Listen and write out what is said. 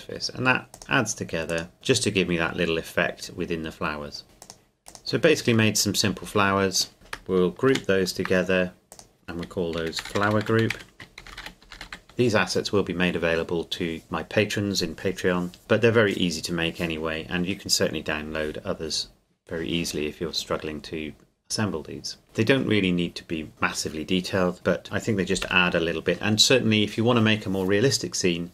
surface, and that adds together just to give me that little effect within the flowers. So basically made some simple flowers. We'll group those together and we'll call those flower group. These assets will be made available to my patrons in Patreon, but they're very easy to make anyway, and you can certainly download others very easily if you're struggling to assemble these. They don't really need to be massively detailed, but I think they just add a little bit, and certainly if you want to make a more realistic scene,